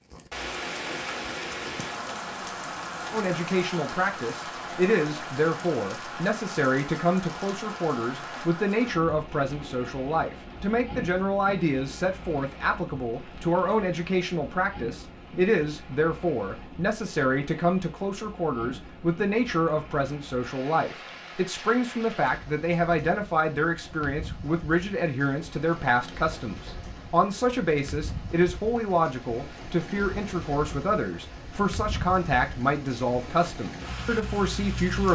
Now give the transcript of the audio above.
In educational practice, it is, therefore, necessary to come to closer quarters with the nature of present social life. To make the general ideas set forth applicable to our own educational practice, it is, therefore, necessary to come to closer quarters with the nature of present social life. It springs from the fact that they have identified their experience with rigid adherence to their past customs. On such a basis, it is wholly logical to fear intercourse with others, for such contact might dissolve custom. To foresee future